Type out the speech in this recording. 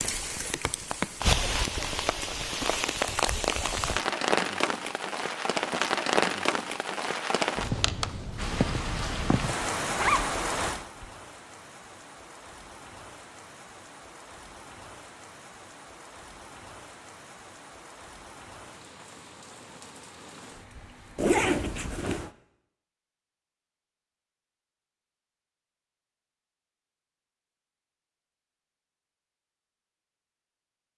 (no speech)